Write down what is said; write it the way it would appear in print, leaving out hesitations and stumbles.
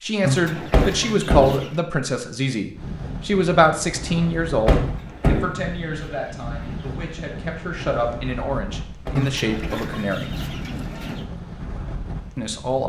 She answered that she was called the Princess Zizi. She was about 16 years old, and for 10 years of that time, the witch had kept her shut up in an orange in the shape of a canary. And it's all